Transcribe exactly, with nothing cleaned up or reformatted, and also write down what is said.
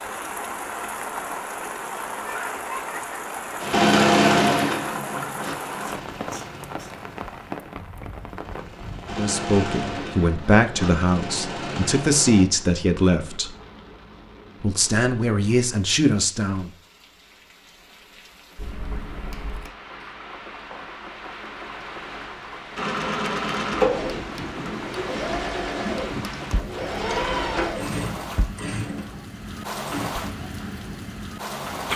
Spoken, he went back to the house and took the seeds that he had left. "We'll stand where he is and shoot us down."